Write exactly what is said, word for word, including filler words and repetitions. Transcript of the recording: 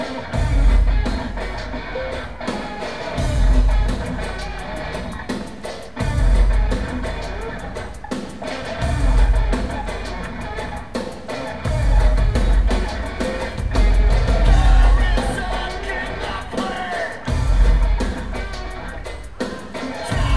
(no speech)